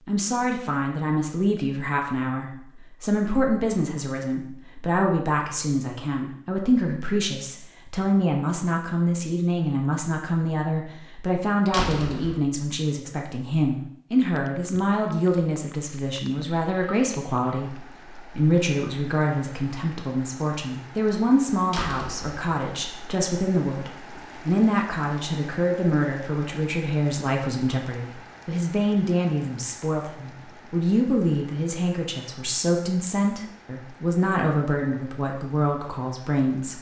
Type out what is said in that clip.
I'm sorry to find that I must leave you for half an hour. Some important business has arisen, but I will be back as soon as I can. I would think her capricious, telling me I must not come this evening and I must not come the other, but I found out they were the evenings when she was expecting him. In her, this mild yieldingness of disposition was rather a graceful quality. In Richard it was regarded as a contemptible misfortune. There was one small house, or cottage, just within the wood, and in that cottage had occurred the murder for which Richard Hare's life was in jeopardy. But his vain dandyism spoilt him. Would you believe that his handkerchiefs were soaked in scent, or was not overburdened with what the world calls brains?